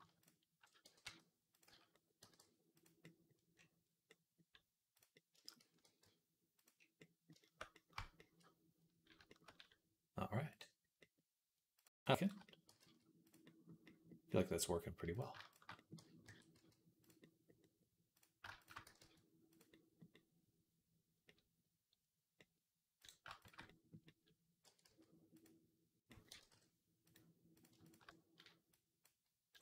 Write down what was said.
All right. Okay. I feel like that's working pretty well.